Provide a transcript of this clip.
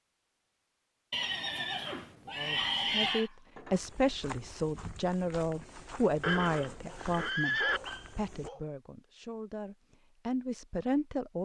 Have it, especially so the general, who admired the apartment, patted Berg on the shoulder, and with parental